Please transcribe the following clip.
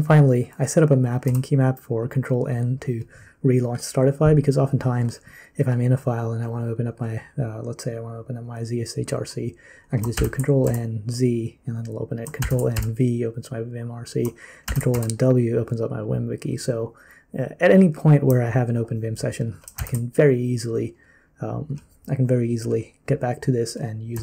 Finally, I set up a mapping key map for Control-N to relaunch Startify, because oftentimes if I'm in a file and I want to open up my, let's say I want to open up my ZSHRC, I can just do Control-N Z and then it'll open it. Control-N V opens my vimrc. Control-N W opens up my WimWiki. So at any point where I have an open Vim session, I can very easily get back to this and use it.